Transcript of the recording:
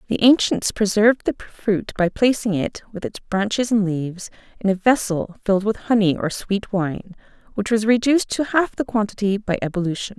The ancients preserved the fruit by placing it, with its branches and leaves, in a vessel filled with honey or sweet wine, which was reduced to half the quantity by ebullition.